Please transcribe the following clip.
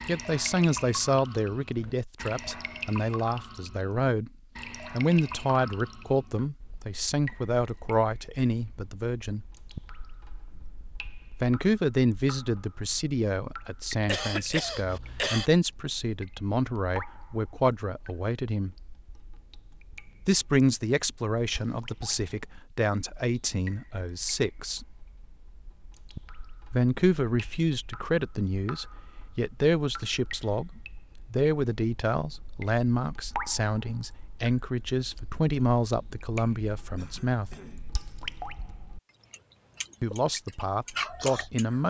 Yet they sang as they sailed their rickety death traps, and they laughed as they rowed. And when the tide rip caught them, they sank without a cry to any but the Virgin. Vancouver then visited the Presidio at San Francisco, and thence proceeded to Monterey, where Quadra awaited him. This brings the exploration of the Pacific down to 1806. Vancouver refused to credit the news, yet there was the ship's log. There were the details, landmarks, soundings, anchorages for 20 miles up the Columbia from its mouth. Who lost the path got in a